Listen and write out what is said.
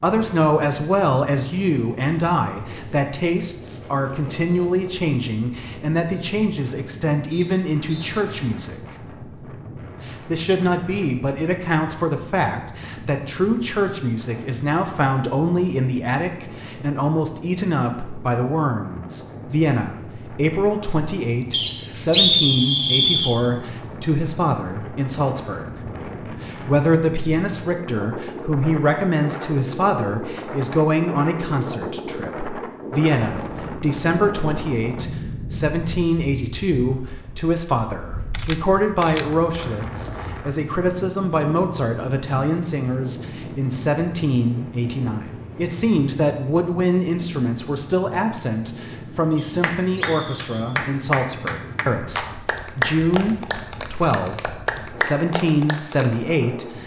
Others know as well as you and I that tastes are continually changing and that the changes extend even into church music. This should not be, but it accounts for the fact that true church music is now found only in the attic and almost eaten up by the worms. Vienna, April 28, 1784, to his father in Salzburg. Whether the pianist Richter, whom he recommends to his father, is going on a concert trip. Vienna, December 28, 1782, to his father. Recorded by Rochlitz as a criticism by Mozart of Italian singers in 1789. It seems that woodwind instruments were still absent from the symphony orchestra in Salzburg. Paris, June 12, 1778,